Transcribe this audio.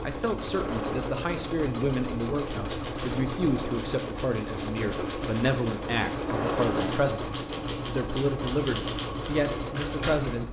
I felt certain that the high-spirited women in the workhouse would refuse to accept the pardon as a mere benevolent act on the part of the President to their political liberty. Yet, Mr. President,